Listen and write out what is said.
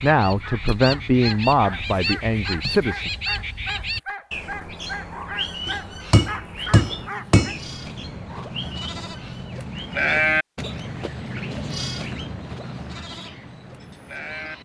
Now, to prevent being mobbed by the angry citizens.